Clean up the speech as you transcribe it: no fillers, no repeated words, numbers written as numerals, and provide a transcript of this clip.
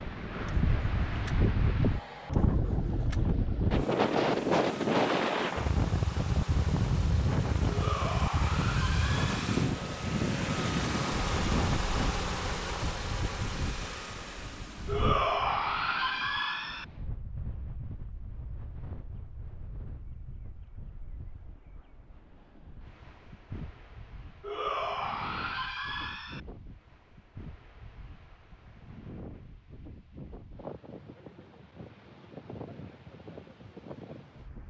(no speech)